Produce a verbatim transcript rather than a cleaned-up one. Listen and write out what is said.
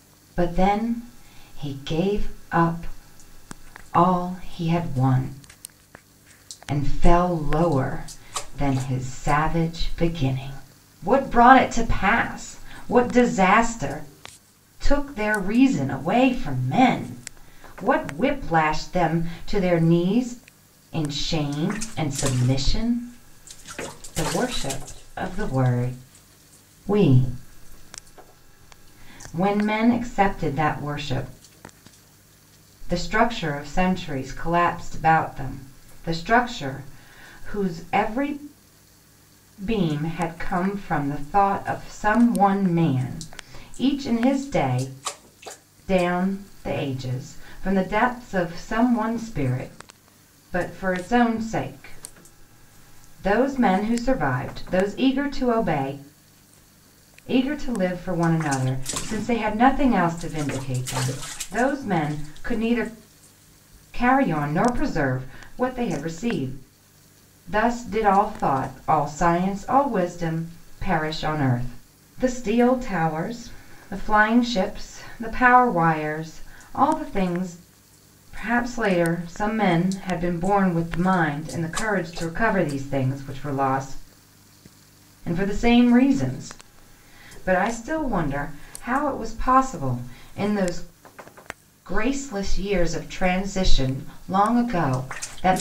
But then he gave up all he had won and fell lower than his savage beginning. What brought it to pass? What disaster took their reason away from men? What whiplashed them to their knees in shame and submission? The worship of the word. We. When men accepted that worship, the structure of centuries collapsed about them, the structure whose every beam had come from the thought of some one man, each in his day, down the ages, from the depths of some one spirit, but for its own sake. Those men who survived, those eager to obey, eager to live for one another, since they had nothing else to vindicate them, those men could neither carry on nor preserve what they had received. Thus did all thought, all science, all wisdom perish on earth. The steel towers, the flying ships, the power wires, all the things. Perhaps later some men had been born with the mind and the courage to recover these things which were lost, and for the same reasons. But I still wonder how it was possible in those graceless years of transition long ago that